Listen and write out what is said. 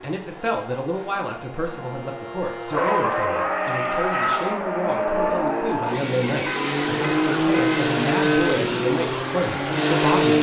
And it befell that a little while after Perceval had left the court, Sir Owain came in, and was told of the shameful wrong put upon the queen by the unknown knight, and how Sir Kay had sent a mad boy after the knight to slay him. So Bob knew